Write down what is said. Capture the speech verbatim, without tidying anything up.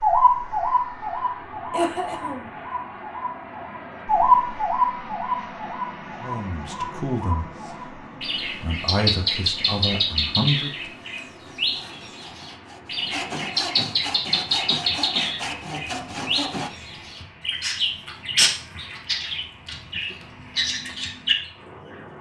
Arms to cool them, and either kissed other an hundred.